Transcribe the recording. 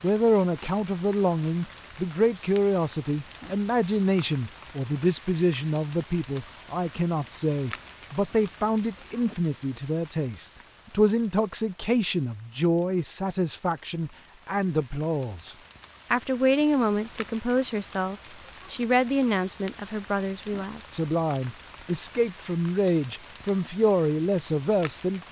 whether on account of the longing, the great curiosity, imagination, or the disposition of the people, I cannot say, but they found it infinitely to their taste. 'Twas intoxication of joy, satisfaction, and applause. After waiting a moment to compose herself, she read the announcement of her brother's relapse. Sublime, escaped from rage, from fury less averse than